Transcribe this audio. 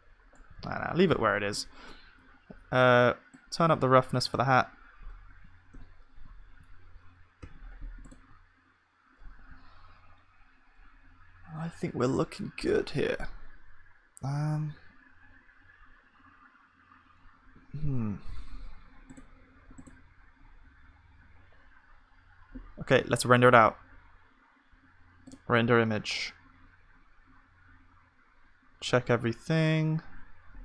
Nah, leave it where it is. Turn up the roughness for the hat. I think we're looking good here. Okay, let's render it out. Render image. Check everything.